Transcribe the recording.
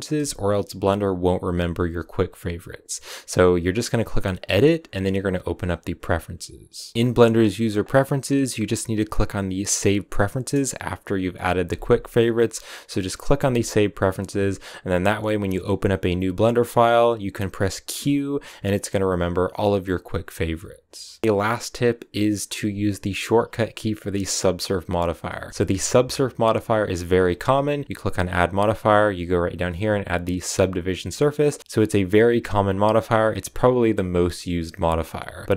or else Blender won't remember your quick favorites. So you're just going to click on edit and then you're going to open up the preferences. In Blender's user preferences, you just need to click on the save preferences after you've added the quick favorites. So just click on the save preferences, and then that way when you open up a new Blender file, you can press Q and it's going to remember all of your quick favorites. The last tip is to use the shortcut key for the subsurf modifier. So the subsurf modifier is very common. You click on add modifier, you go right down here and add the subdivision surface. So it's a very common modifier. It's probably the most used modifier, but